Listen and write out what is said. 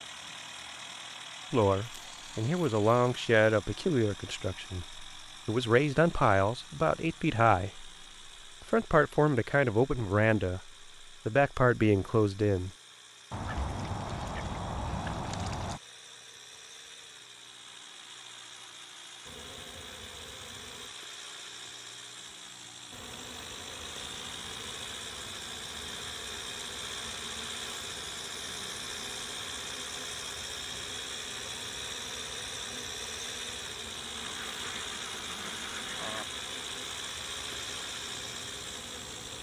floor, and here was a long shed of peculiar construction. It was raised on piles, about 8 feet high. The front part formed a kind of open veranda, the back part being closed in.